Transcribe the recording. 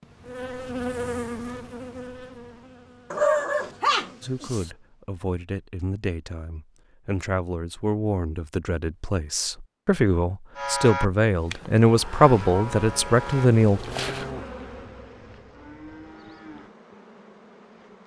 Who could avoided it in the daytime, and travelers were warned of the dreaded place. Curfew still prevailed, and it was probable that its rectilineal